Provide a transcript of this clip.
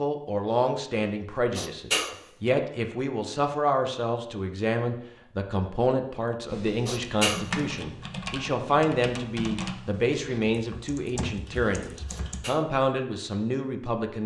or long-standing prejudices. Yet, if we will suffer ourselves to examine the component parts of the English Constitution, we shall find them to be the base remains of two ancient tyrannies, compounded with some new republican